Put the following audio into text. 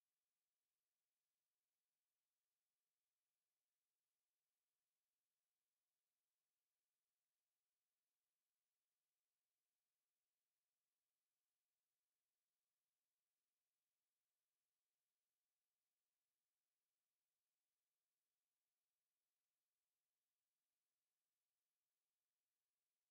(no speech)